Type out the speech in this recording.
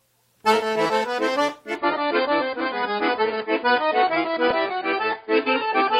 (no speech)